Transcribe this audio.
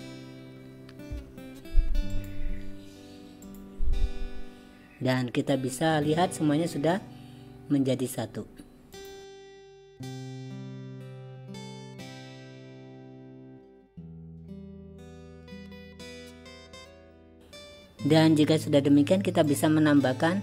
Dan kita bisa lihat semuanya sudah menjadi satu. Dan jika sudah demikian, kita bisa menambahkan